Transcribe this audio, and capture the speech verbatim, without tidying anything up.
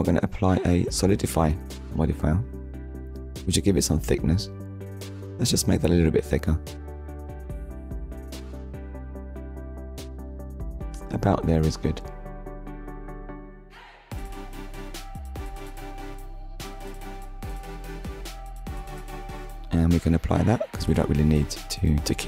we're going to apply a solidify modifier, which will give it some thickness. Let's just make that a little bit thicker. About there is good. And we can apply that because we don't really need to, to keep